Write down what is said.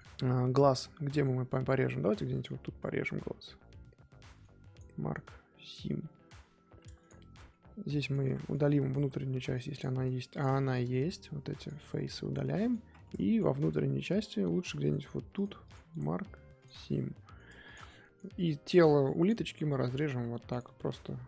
Глаз. Где мы порежем? Давайте где-нибудь вот тут порежем глаз. Марк Сим. Здесь мы удалим внутреннюю часть, если она есть. А она есть. Вот эти фейсы удаляем. И во внутренней части лучше где-нибудь вот тут. Марк Сим. И тело улиточки мы разрежем вот так. Просто